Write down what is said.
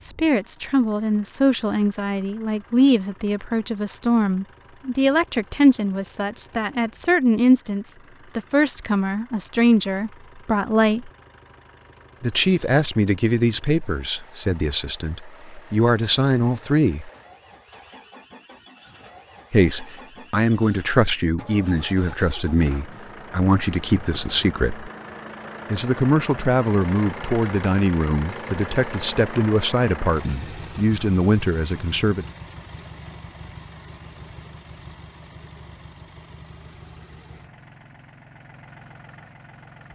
Spirits trembled in the social anxiety like leaves at the approach of a storm. The electric tension was such that at certain instants the first comer, a stranger, brought light. "The chief asked me to give you these papers," said the assistant. "You are to sign all 3. Case, I am going to trust you even as you have trusted me. I want you to keep this a secret." As the commercial traveler moved toward the dining room, the detective stepped into a side apartment, used in the winter as a conservatory.